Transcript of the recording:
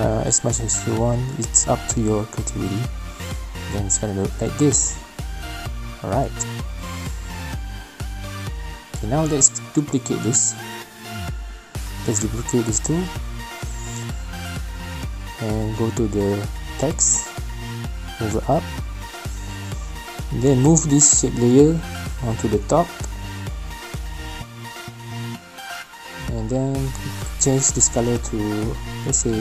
as much as you want. It's up to your creativity. Then it's gonna look like this. Alright. Okay, now let's duplicate this. Let's duplicate this too. And go to the text. Move it up. And then move this shape layer onto the top. And then change this color to, let's say,